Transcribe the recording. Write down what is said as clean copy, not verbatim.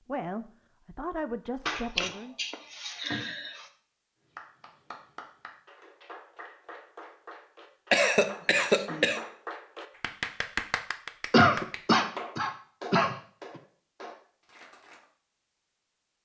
Well, I thought I would just step over.